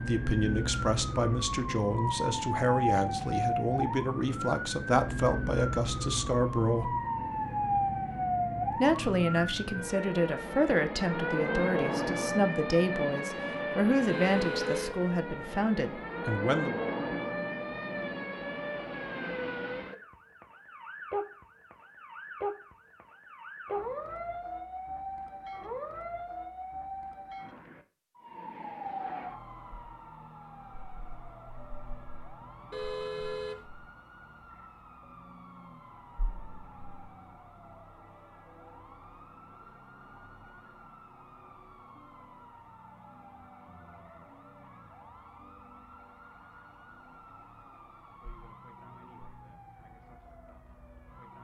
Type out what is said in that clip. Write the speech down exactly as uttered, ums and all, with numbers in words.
The opinion expressed by Mister Jones as to Harry Annesley had only been a reflex of that felt by Augustus Scarborough. Naturally enough, she considered it a further attempt of the authorities to snub the day boys, for whose advantage the school had been founded. And when the...